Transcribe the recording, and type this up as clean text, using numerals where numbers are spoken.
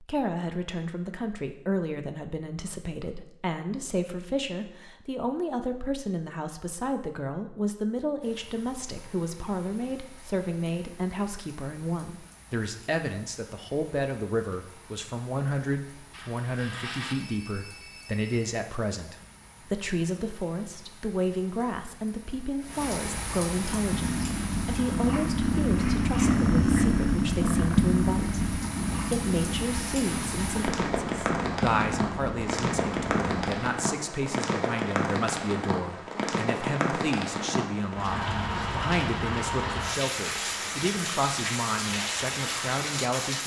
Kara had returned from the country earlier than had been anticipated, and, save for Fisher, the only other person in the house beside the girl was the middle-aged domestic who was parlor-maid, serving-maid, and housekeeper in one. There is evidence that the whole bed of the river was from 100 to 150 feet deeper than it is at present. The trees of the forest, the waving grass, and the peeping flowers grow intelligent, and he almost fears to trust them with the secret which they seem to invent. Yet nature soothes and sympathizes. Dies, and partly as instinct toward him, that not 6 paces behind him there must be a door, and if heaven please it should be unlocked. Behind it they must look for shelter. It even crosses his mind in that second of crowding, galloping